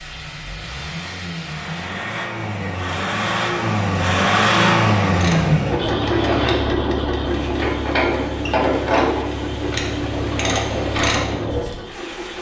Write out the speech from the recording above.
(no speech)